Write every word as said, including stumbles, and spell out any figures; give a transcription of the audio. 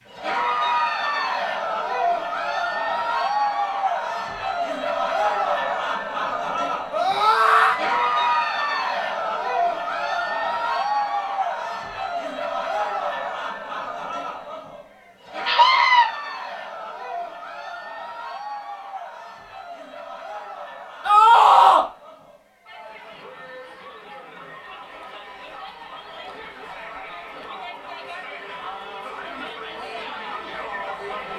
(no speech)